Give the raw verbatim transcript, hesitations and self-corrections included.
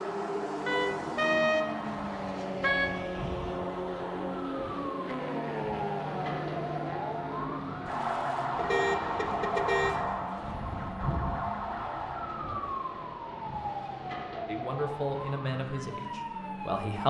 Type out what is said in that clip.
Wonderful in a man of his age, while he helped